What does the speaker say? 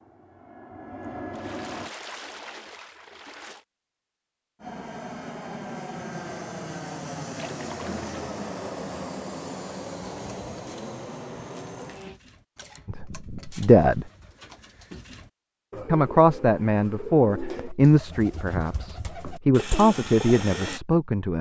Dead. Come across that man before, in the street perhaps. He was positive he had never spoken to him.